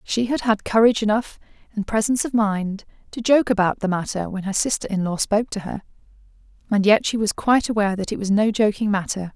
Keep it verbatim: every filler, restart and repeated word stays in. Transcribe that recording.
She had had courage enough and presence of mind to joke about the matter when her sister-in-law spoke to her, and yet she was quite aware that it was no joking matter